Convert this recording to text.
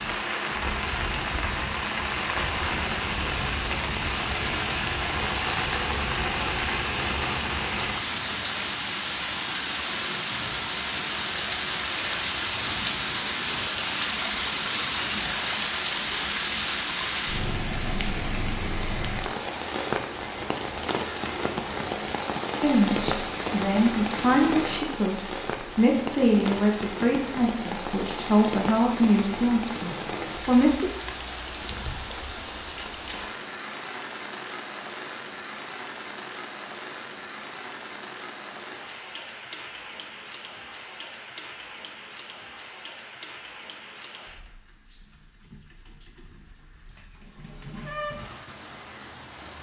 Image, then, was kind what she could, Miss Celia read the brief letter which told the hard news of Montague, for Mr.